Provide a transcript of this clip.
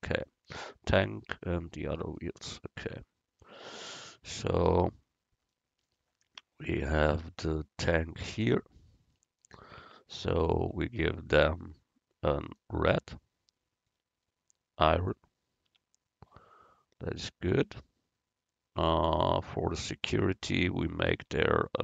Okay, tank and the other wheels. Okay, so we have the tank here. So we give them a red iron. That is good. For the security, we make there